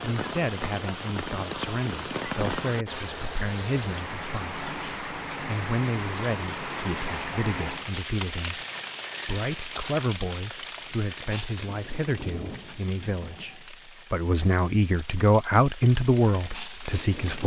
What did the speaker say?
Instead of having any thought of surrender, Belisarius was preparing his men for flight, and when they were ready, he attacked Vitiges and defeated him. Bright, clever boy, who had spent his life hitherto in a village, but was now eager to go out into the world to seek his fortune.